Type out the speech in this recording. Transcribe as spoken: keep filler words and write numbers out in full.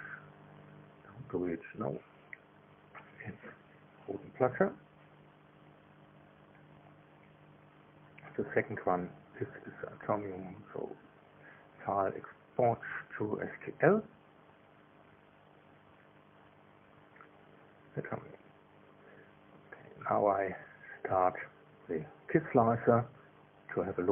Dan probeer het snel in goed te plakken. The second one is this Chromium, so file export to S T L. Okay, now I start the kit slicer to have a look.